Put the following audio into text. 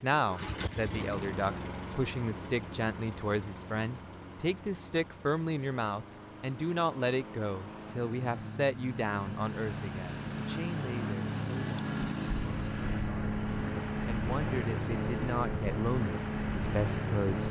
"Now," said the eider duck, pushing the stick gently towards his friend, "take this stick firmly in your mouth, and do not let it go till we have set you down on earth again." The chain lay there so long that Buster felt sorry for it, and wondered if it did not get lonely. "Yes, 'cause